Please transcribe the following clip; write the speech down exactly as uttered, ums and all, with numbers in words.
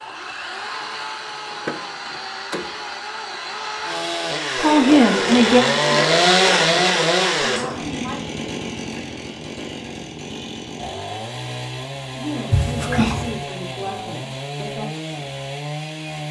Call him and get...